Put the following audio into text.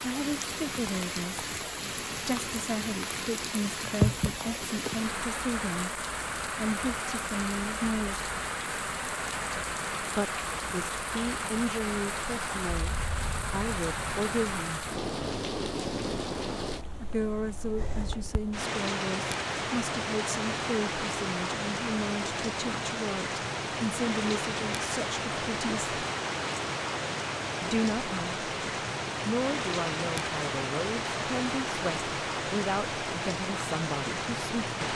I have a stupid orders, just as I had expected Mr. Braithwaite absent from the proceedings, and hoped from me removed. But if he injure me personally, I would forgive him. Girl, as you say, Miss Braithwaite, must have made some cruel presage and her mind to attempt to write and send a message of such difficulties. I do not know, nor do I know how the roads can be swept without getting somebody to sweep them.